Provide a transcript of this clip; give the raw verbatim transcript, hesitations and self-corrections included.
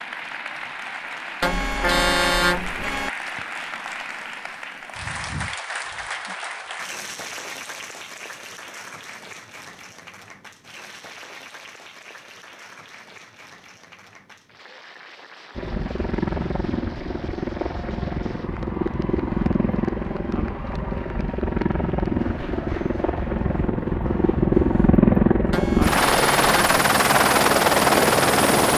(no speech)